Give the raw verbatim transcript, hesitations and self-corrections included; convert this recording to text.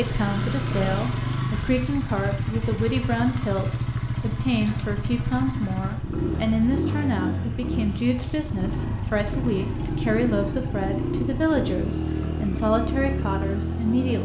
pounds at a sale, a creaking cart with a witty brown tilt, obtained for a few pounds more, and in this turn out it became Jude's business, thrice a week, to carry loaves of bread to the villagers and solitary cotters immediately